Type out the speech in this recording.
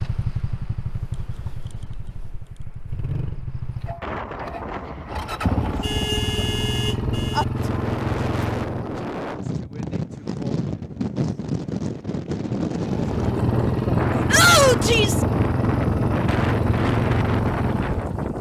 Oh, jeez!